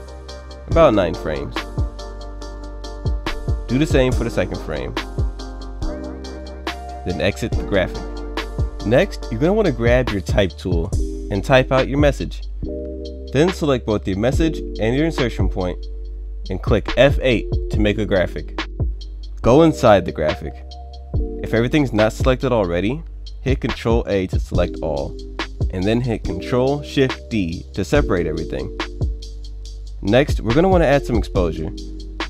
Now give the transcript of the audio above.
about 9 frames. Do the same for the second frame. Then exit the graphic. Next, you're going to want to grab your type tool and type out your message. Then select both your message and your insertion point and click F8 to make a graphic. Go inside the graphic. If everything's not selected already, hit Ctrl A to select all, and then hit Ctrl Shift D to separate everything. Next, we're going to want to add some exposure.